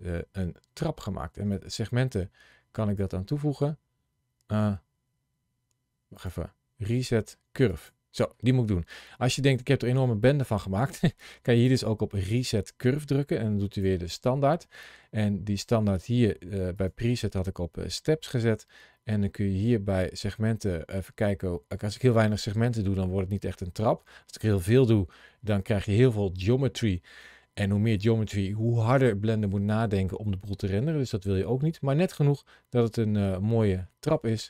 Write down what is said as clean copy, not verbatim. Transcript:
een trap gemaakt. En met segmenten kan ik dat aan toevoegen. Wacht even. Reset curve. Zo, die moet ik doen. Als je denkt, ik heb er een enorme bende van gemaakt, kan je hier dus ook op Reset Curve drukken. En dan doet hij weer de standaard. En die standaard hier bij preset had ik op steps gezet. En dan kun je hier bij segmenten even kijken. Als ik heel weinig segmenten doe, dan wordt het niet echt een trap. Als ik heel veel doe, dan krijg je heel veel geometry. En hoe meer geometry, hoe harder Blender moet nadenken om de boel te renderen. Dus dat wil je ook niet. Maar net genoeg dat het een mooie trap is.